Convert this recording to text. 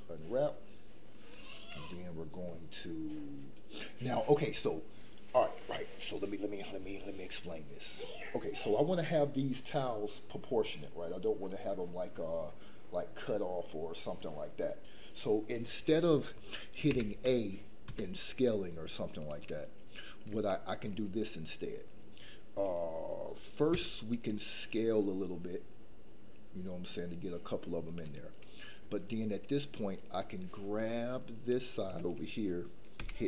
unwrap. And then we're going to now. Okay, so all right. So let me explain this. Okay, so I want to have these towels proportionate, right? I don't want to have them like cut off or something like that. So instead of hitting A in scaling or something like that, what I can do this instead. First, we can scale a little bit, you know what I'm saying, to get a couple of them in there. But then at this point, I can grab this side over here, hit